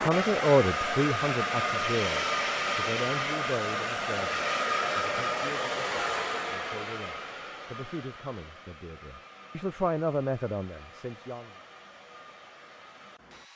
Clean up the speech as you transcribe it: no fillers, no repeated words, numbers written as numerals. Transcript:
Hamilton ordered 300 active zeros to go down to the abode of the servant and take the away. The pursuit is coming, said Deirdre. We shall try another method on them, since yon...